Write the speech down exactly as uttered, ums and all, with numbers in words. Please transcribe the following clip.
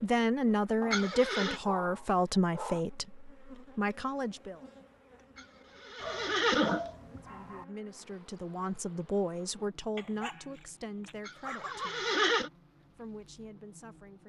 Then another and a different horror fell to my fate. My college bill, who administered to the wants of the boys, were told not to extend their credit to me, from which he had been suffering for